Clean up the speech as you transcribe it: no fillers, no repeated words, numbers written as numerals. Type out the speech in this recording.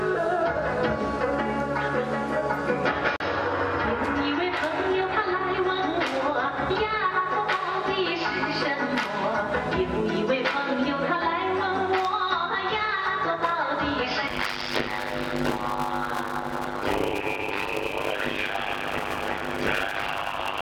(no speech)